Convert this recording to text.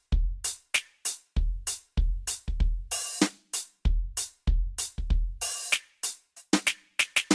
(no speech)